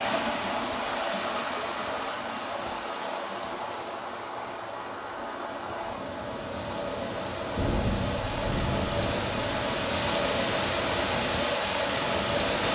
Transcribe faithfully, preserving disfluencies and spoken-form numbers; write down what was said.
(no speech)